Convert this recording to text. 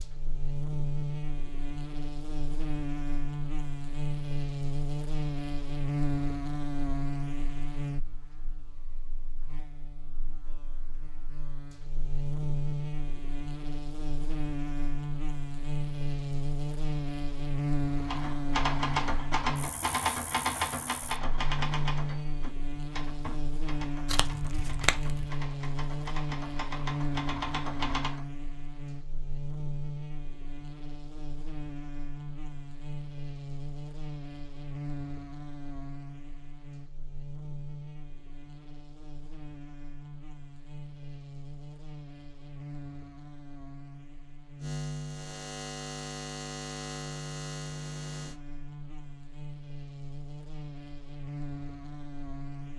(no speech)